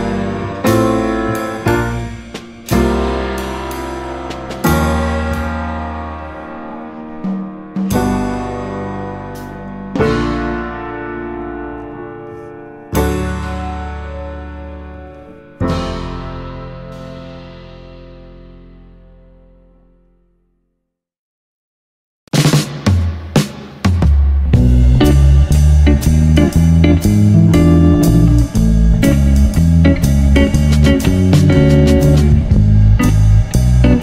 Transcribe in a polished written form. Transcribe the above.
(no speech)